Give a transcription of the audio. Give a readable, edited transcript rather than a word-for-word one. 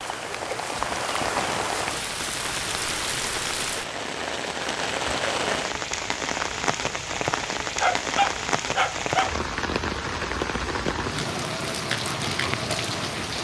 (no speech)